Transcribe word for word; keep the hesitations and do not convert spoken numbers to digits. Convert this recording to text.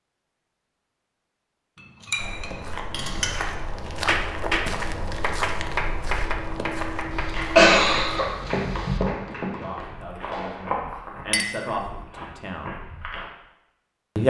And set off to town.